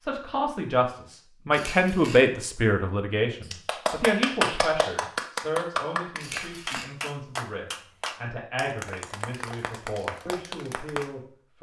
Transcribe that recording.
Such costly justice might tend to abate the spirit of litigation, but the unequal pressure serves only to increase the influence of the rich and to aggravate the misery of the poor.